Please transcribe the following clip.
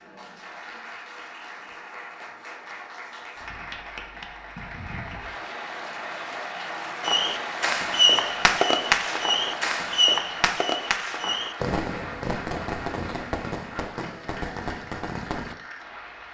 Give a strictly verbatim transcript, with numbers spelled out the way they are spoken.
(no speech)